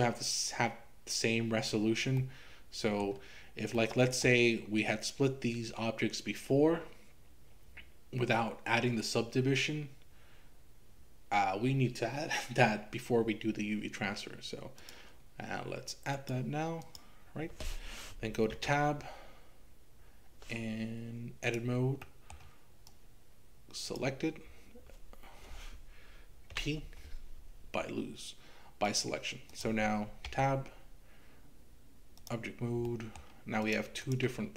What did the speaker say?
have the same resolution. So if, like, let's say we had split these objects before without adding the subdivision, we need to add that before we do the UV transfer. So let's add that now, right? Then go to tab and edit mode, selected, P by selection. So now tab, object mode. Now we have two different